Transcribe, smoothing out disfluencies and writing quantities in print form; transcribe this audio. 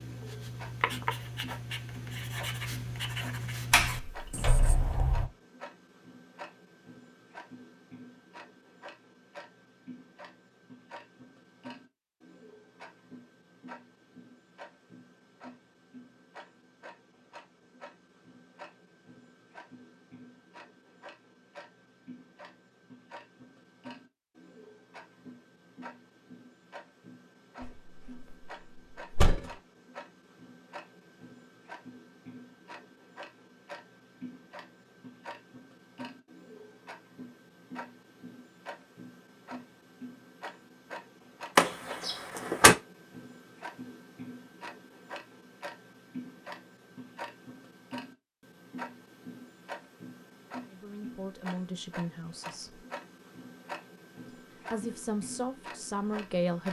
Among the shipping houses, as if some soft summer gale had